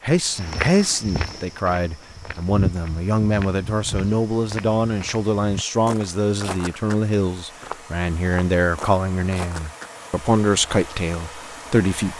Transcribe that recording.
"Hasten, hasten!" they cried, and one of them, a young man with a torso noble as the dawn and shoulder lines strong as those of the eternal hills, ran here and there, calling her name. A ponderous kite tail, 30 feet